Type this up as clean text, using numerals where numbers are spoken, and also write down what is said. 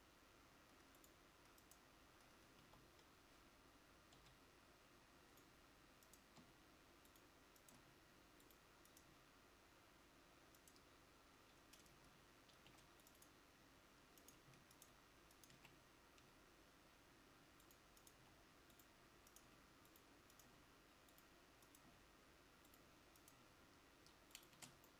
(no speech)